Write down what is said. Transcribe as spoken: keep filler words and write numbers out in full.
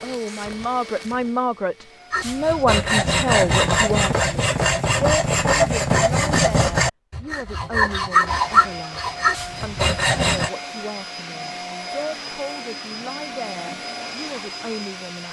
Oh, my Margaret, my Margaret, no one can tell what you are to me. Where you are the only woman I ever loved. None can tell what you are to me. Where cold as you lie there, you are the only woman I